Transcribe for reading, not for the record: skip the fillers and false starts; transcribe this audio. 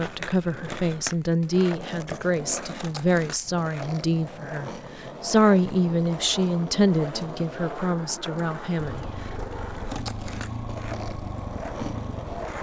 up to cover her face, and Dundee had the grace to feel very sorry indeed for her. Sorry even if she intended to give her promise to Ralph Hammond.